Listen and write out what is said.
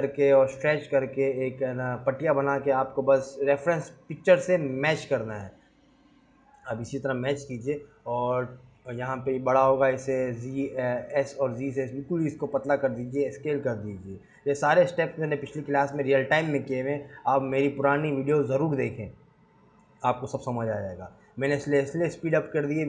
करके और स्ट्रेच करके एक ना पट्टियाँ बना के आपको बस रेफरेंस पिक्चर से मैच करना है। अब इसी तरह मैच कीजिए और यहाँ पे बड़ा होगा, इसे S और Z से बिल्कुल इसको पतला कर दीजिए, स्केल कर दीजिए। ये सारे स्टेप्स मैंने पिछली क्लास में रियल टाइम में किए हुए, आप मेरी पुरानी वीडियो ज़रूर देखें, आपको सब समझ आ जाएगा। मैंने इसलिए स्पीड अप कर दिए